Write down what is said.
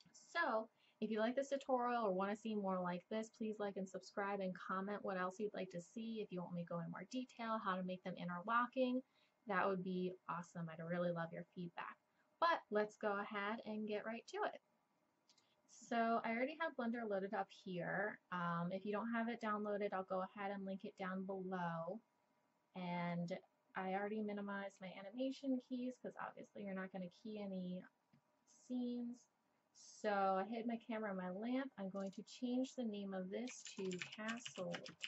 So if you like this tutorial or want to see more like this, please like and subscribe and comment what else you'd like to see. If you want me to go in more detail, how to make them interlocking, that would be awesome. I'd really love your feedback. But let's go ahead and get right to it. So I already have Blender loaded up here. If you don't have it downloaded, I'll go ahead and link it down below. And I already minimized my animation keys because obviously you're not going to key any scenes. So I hid my camera and my lamp. I'm going to change the name of this to Castle